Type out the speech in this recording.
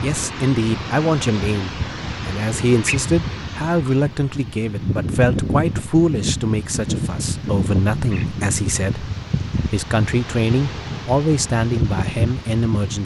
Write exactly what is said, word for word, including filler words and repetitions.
Yes, indeed, I want your name. And as he insisted, Hal reluctantly gave it, but felt quite foolish to make such a fuss over nothing, as he said. His country training always standing by him in emergency.